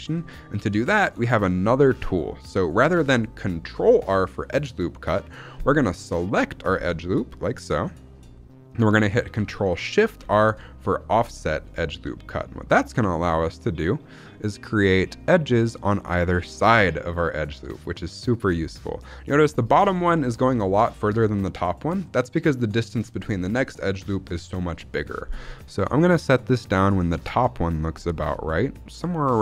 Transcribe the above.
And to do that, we have another tool. So rather than Control R for edge loop cut, we're going to select our edge loop like so. And we're going to hit Control Shift R for offset edge loop cut. And what that's going to allow us to do is create edges on either side of our edge loop, which is super useful. Notice the bottom one is going a lot further than the top one. That's because the distance between the next edge loop is so much bigger. So I'm going to set this down when the top one looks about right, somewhere